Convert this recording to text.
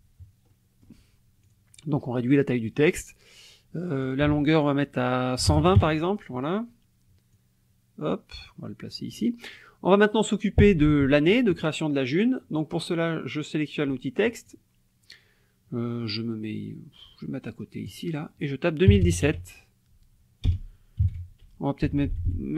Donc on réduit la taille du texte. La longueur, on va mettre à 120 par exemple, voilà. Hop, on va le placer ici. On va maintenant s'occuper de l'année de création de la June. Donc pour cela, je sélectionne l'outil texte. Je vais me mettre à côté ici, là, et je tape 2017. On va peut-être mettre